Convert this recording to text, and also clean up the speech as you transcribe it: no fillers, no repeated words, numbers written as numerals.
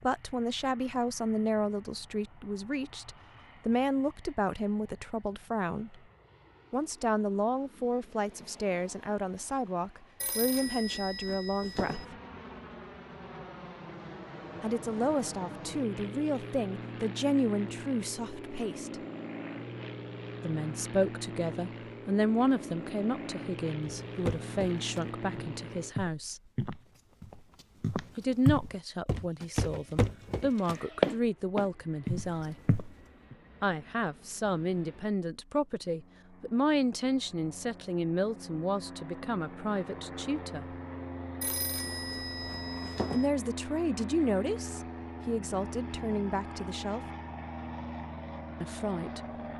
But when the shabby house on the narrow little street was reached, the man looked about him with a troubled frown. Once down the long 4 flights of stairs and out on the sidewalk, William Henshaw drew a long breath. And it's a Lowestoft, too, the real thing, the genuine, true soft paste. The men spoke together, and then one of them came up to Higgins, who would have fain shrunk back into his house. He did not get up when he saw them, though Margaret could read the welcome in his eye. "I have some independent property, but my intention in settling in Milton was to become a private tutor." "And there's the tray, did you notice?" he exulted, turning back to the shelf. A fright,